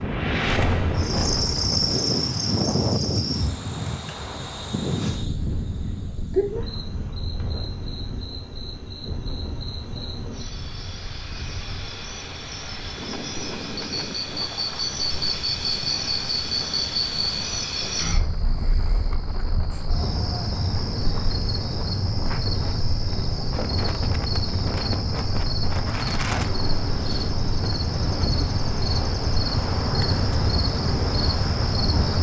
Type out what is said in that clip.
(no speech)